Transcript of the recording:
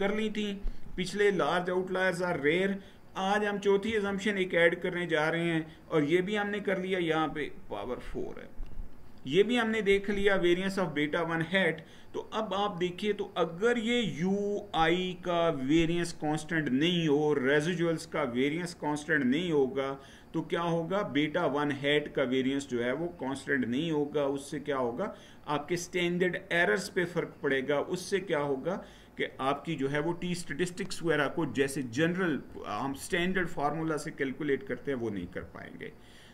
कर ली थी। पिछले लार्ज आउटलायर्स आर रेयर। आज हम चौथी अजम्पशन एक ऐड करने जा रहे हैं और ये भी हमने कर लिया, यहाँ पे पावर 4 है। ये भी हमने देख लिया वेरिएंस ऑफ बीटा 1 हैट। तो अब आप देखिए, तो अगर ये ui का वेरिएंस कांस्टेंट नहीं हो, रेजिडुअल्स का वेरिएंस कांस्टेंट नहीं होगा, तो क्या होगा, बीटा 1 हैट का वेरिएंस जो है वो कांस्टेंट नहीं होगा। उससे क्या होगा, आपके स्टैंडर्ड एरर्स पे फर्क पड़ेगा। उससे क्या होगा कि आपकी जो है वो टी स्टेटिस्टिक्स वगैरह को जैसे जनरल हम स्टैंडर्ड फार्मूला से कैलकुलेट करते हैं वो नहीं कर पाएंगे।